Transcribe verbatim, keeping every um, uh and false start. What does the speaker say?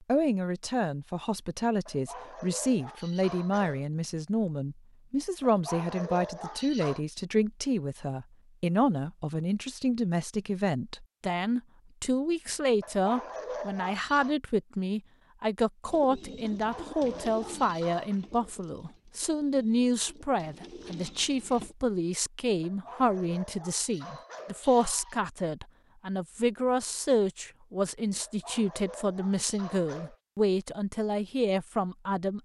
Owing a return for hospitalities received from Lady Myrie and Missus Norman, Missus Romsey had invited the two ladies to drink tea with her, in honour of an interesting domestic event. Then, two weeks later, when I had it with me, I got caught in that hotel fire in Buffalo. Soon the news spread, and the chief of police came hurrying to the scene. The force scattered, and a vigorous search was instituted for the missing girl. Wait until I hear from Adam